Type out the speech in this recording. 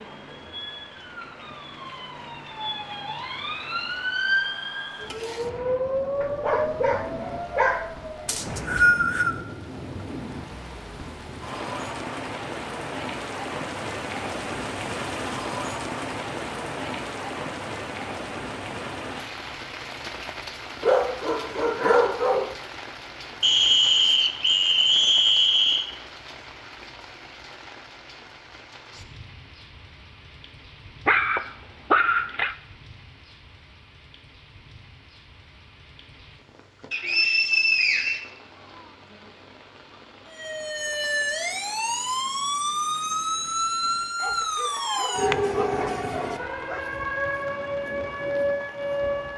(no speech)